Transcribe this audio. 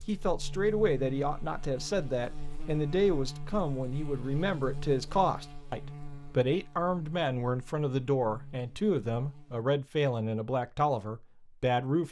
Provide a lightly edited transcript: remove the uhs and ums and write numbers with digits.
He felt straight away that he ought not to have said that, and the day was to come when he would remember it to his cost. But 8 armed men were in front of the door, and 2 of them, a red Phelan and a black Tolliver, bade Rufe